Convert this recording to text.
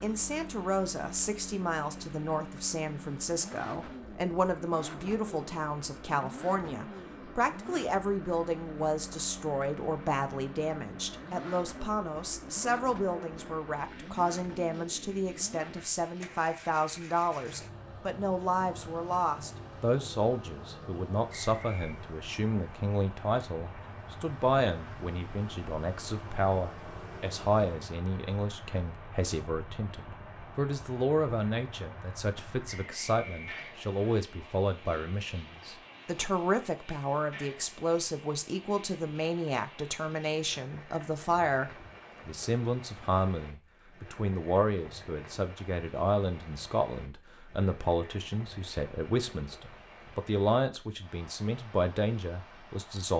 In Santa Rosa, 60 miles to the north of San Francisco, and one of the most beautiful towns of California, practically every building was destroyed or badly damaged. At Los Panos, several buildings were wrecked, causing damage to the extent of $75,000, but no lives were lost. Those soldiers who would not suffer him to assume the kingly title stood by him when he ventured on acts of power as high as any English king has ever attempted. For it is the law of our nature that such fits of excitement shall always be followed by remissions. The terrific power of the explosive was equal to the maniac determination of the fire. The semblance of harmony between the warriors who had subjugated Ireland and Scotland and the politicians who sat at Westminster. But the alliance which had been cemented by danger was dissolved